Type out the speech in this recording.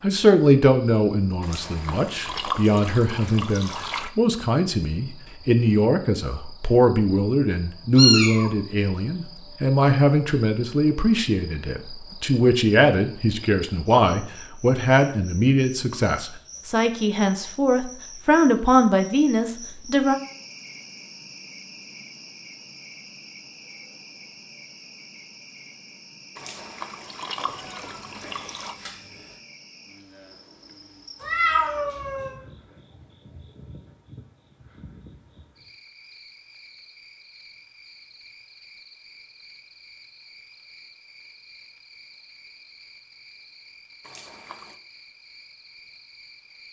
I certainly don't know enormously much, beyond her having been most kind to me in New York as a poor, bewildered, and newly landed alien, and my having tremendously appreciated it. To which he added, he scarce knew why, what had an immediate success. Psyche henceforth, frowned upon by Venus,